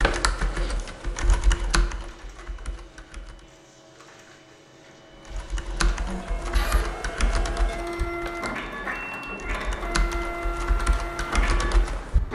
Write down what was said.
(no speech)